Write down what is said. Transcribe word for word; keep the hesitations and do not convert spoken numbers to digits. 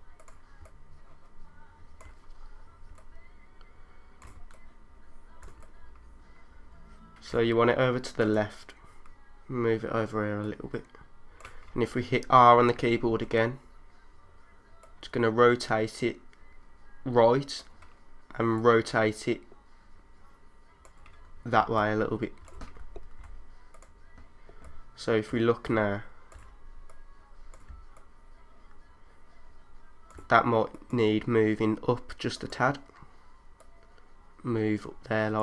So you want it over to the left, move it over here a little bit, and if we hit R on the keyboard again, it's going to rotate it right and rotate it that way a little bit. So if we look now, that might need moving up just a tad, move up there like